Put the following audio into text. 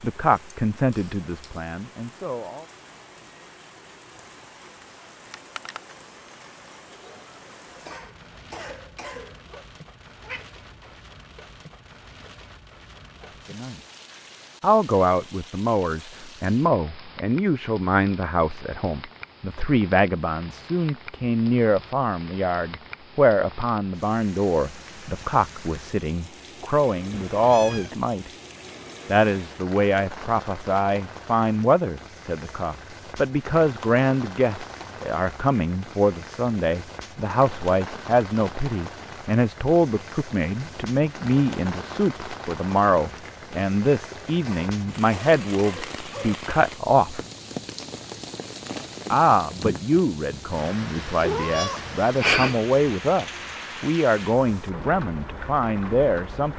The cock consented to this plan, and so all... Good night. I'll go out with the mowers and mow, and you shall mind the house at home. The three vagabonds soon came near a farm-yard, where upon the barn door the cock was sitting, crowing with all his might. "That is the way I prophesy fine weather," said the cock. "But because grand guests are coming for the Sunday, the housewife has no pity, and has told the cookmaid to make me into soup for the morrow, and this evening my head will be cut off." "Ah, but you, Redcomb," replied the ass, "rather come away with us. We are going to Bremen to find there something